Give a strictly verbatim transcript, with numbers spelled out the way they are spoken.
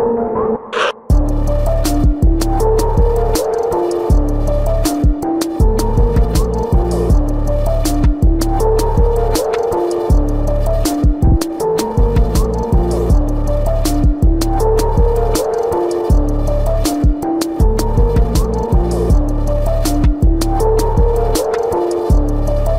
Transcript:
(no speech)